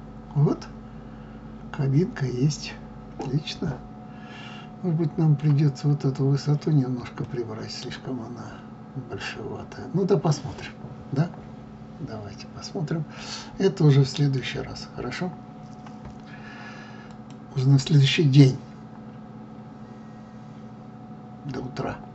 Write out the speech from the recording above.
Вот, кабинка есть. Отлично. Может быть, нам придется вот эту высоту немножко прибрать, слишком она большеватая. Ну да, посмотрим, да? Давайте посмотрим. Это уже в следующий раз, хорошо? Уже на следующий день. До утра.